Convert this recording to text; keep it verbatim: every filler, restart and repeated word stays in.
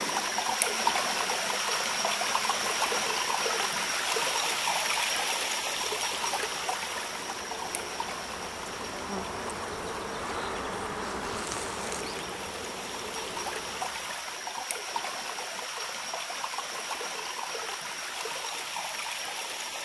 (no speech)